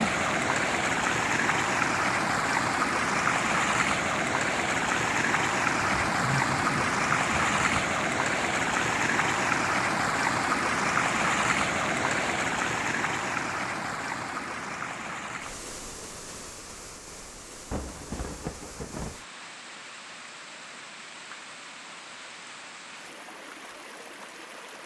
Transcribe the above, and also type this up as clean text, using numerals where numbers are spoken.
(no speech)